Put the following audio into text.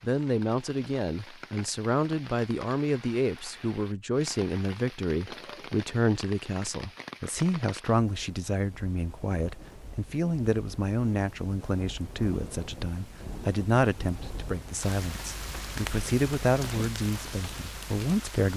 Then they mounted again, and surrounded by the army of the apes who were rejoicing in their victory, returned to the castle. But seeing how strongly she desired to remain quiet, and feeling that it was my own natural inclination too at such a time, I did not attempt to break the silence. We proceeded without a word being spoken, or once fared